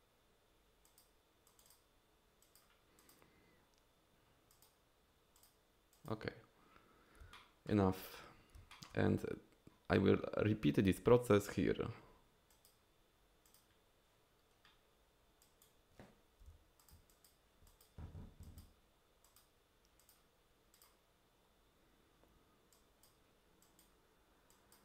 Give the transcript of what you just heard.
Okay, enough. And I will repeat this process here.